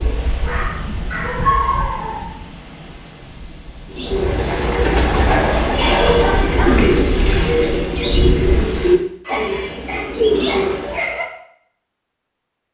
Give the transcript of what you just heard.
(no speech)